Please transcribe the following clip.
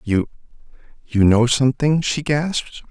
You know something?" she gasped.